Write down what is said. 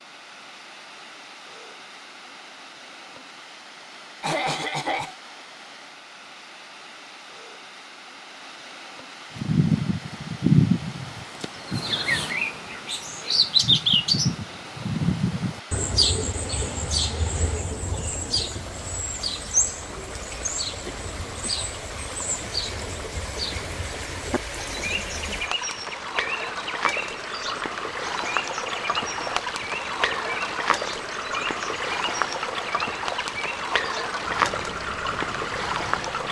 (no speech)